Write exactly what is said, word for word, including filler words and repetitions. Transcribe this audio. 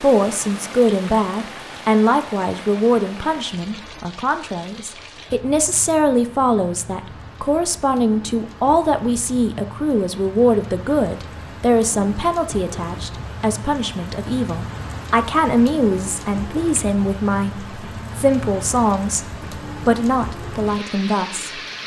For since good and bad, and likewise reward and punishment, are contraries, it necessarily follows that, corresponding to all that we see accrue as reward of the good, there is some penalty attached as punishment of evil. I can amuse and please him with my simple songs, but not delight him thus.